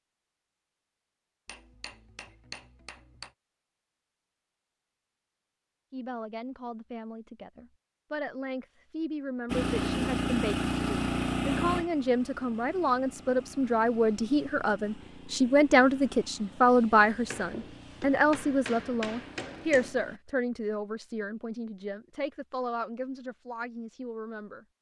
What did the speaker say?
Belle again called the family together. But at length, Phoebe remembered that she had some baking to do. And calling on Jim to come right along and split up some dry wood to heat her oven, she went down to the kitchen, followed by her son. And Elsie was left alone. "Here, sir," turning to the overseer and pointing to Jim, "take the fellow out and give him such a flogging as he will remember."